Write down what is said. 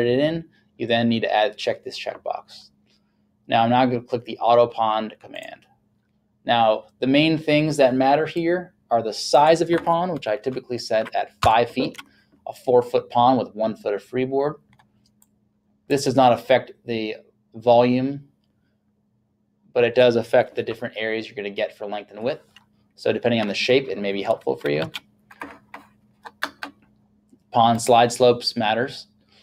it in, you then need to check this checkbox. Now I'm now going to click the AutoPond command. Now the main things that matter here are the size of your pond, which I typically set at 5 feet, a 4-foot pond with 1 foot of freeboard. This does not affect the volume, but it does affect the different areas you're going to get for length and width. So depending on the shape, it may be helpful for you. Pond slide slopes matters.